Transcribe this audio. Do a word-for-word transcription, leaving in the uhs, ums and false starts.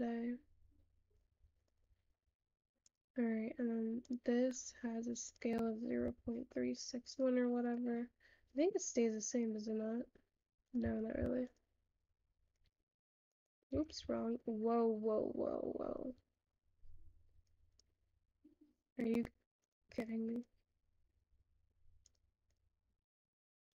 today. Alright, and then this has a scale of zero point three six one or whatever. I think it stays the same, does it not? No, not really. Oops, wrong. Whoa, whoa, whoa, whoa. Are you kidding me?